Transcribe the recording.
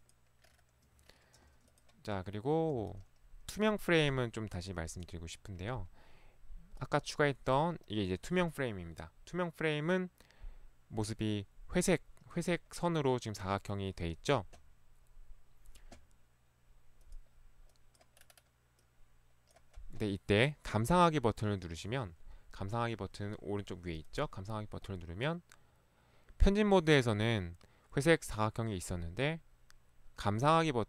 자, 그리고 투명 프레임은 좀 다시 말씀드리고 싶은데요. 아까 추가했던 이게 이제 투명 프레임입니다. 투명 프레임은 모습이 회색 선으로 지금 사각형이 돼 있죠. 근데 이때 감상하기 버튼을 누르시면, 감상하기 버튼 오른쪽 위에 있죠. 감상하기 버튼을 누르면 편집 모드에서는 회색 사각형이 있었는데 감상하기